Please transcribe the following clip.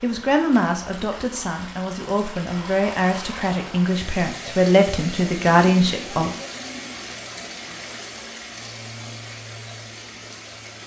He was Grandmamma's adopted son and was the orphan of very aristocratic English parents who had left him to the guardianship of